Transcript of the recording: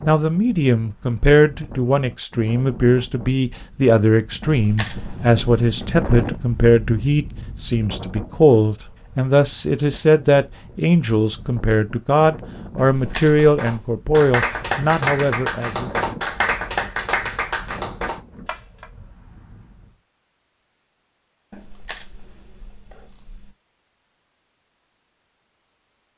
Now the medium compared to one extreme appears to be the other extreme, as what is tepid compared to heat seems to be cold. And thus it is said that angels compared to God are material and corporeal, not however